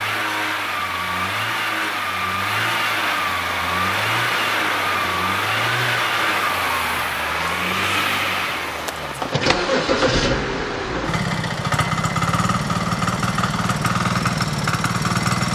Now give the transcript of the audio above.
(no speech)